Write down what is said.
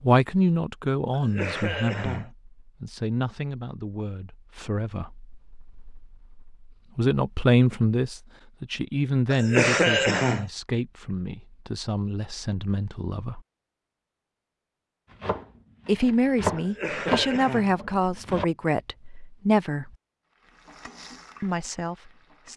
Why can you not go on as we have done and say nothing about the word forever? Was it not plain from this that she even then meditated an escape from me to some less sentimental lover? If he marries me, he shall never have cause for regret. Never. Myself,